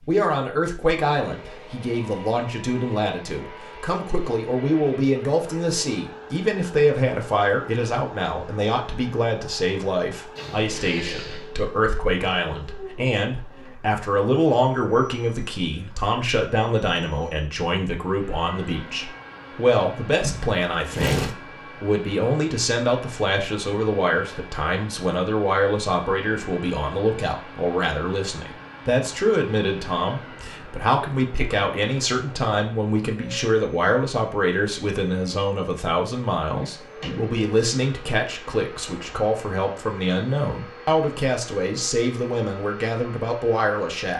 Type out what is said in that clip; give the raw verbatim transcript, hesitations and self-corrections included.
We are on Earthquake Island. He gave the longitude and latitude. Come quickly, or we will be engulfed in the sea. Even if they have had a fire, it is out now, and they ought to be glad to save life. Ice station to Earthquake Island. And, after a little longer working of the key, Tom shut down the dynamo and joined the group on the beach. Well, the best plan, I think, would be only to send out the flashes over the wires at times when other wireless operators will be on the lookout, or rather listening. That's true, admitted Tom, but how can we pick out any certain time when we can be sure that wireless operators within a zone of a thousand miles will be listening to catch clicks which call for help from the unknown? Out of castaways, save the women were gathered about the wireless shack.